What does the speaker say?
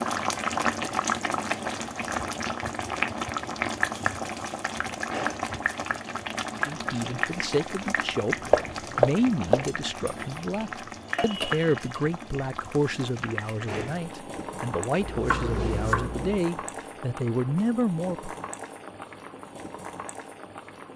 Even for the sake of the joke, may mean the destruction of life. Take care of the great black horses of the hours of the night, and the white horses of the hours of the day, that they were never more